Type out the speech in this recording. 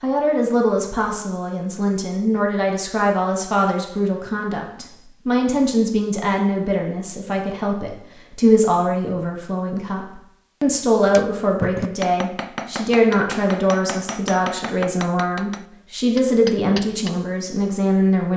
I uttered as little as possible against Linton, nor did I describe all his father's brutal conduct, my intentions being to add no bitterness, if I could help it, to his already overflowing cup. Jane stole out before break of day. She dared not try the doors lest the dog should raise an alarm. She visited the empty chambers and examined their